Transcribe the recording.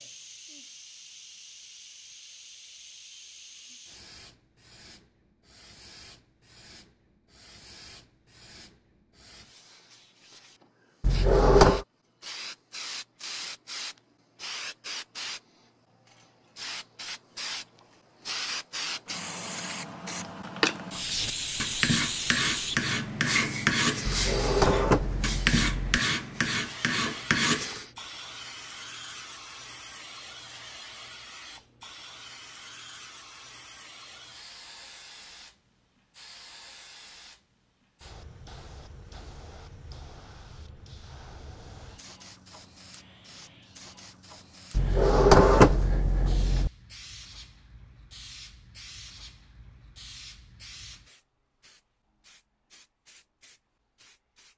(no speech)